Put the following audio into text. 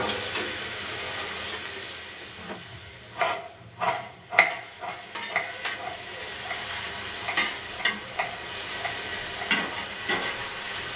(no speech)